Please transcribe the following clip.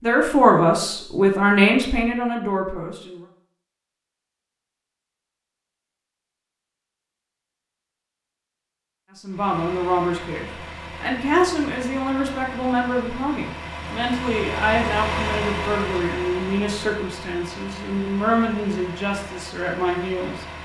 There are 4 of us, with our names painted on a doorpost. Qasim Bano in the Robber's Cave. And Qasim is the only respectable member of the party. Mentally, I have now committed a burglary in the meanest circumstances, and the Myrmidon's injustice are at my heels.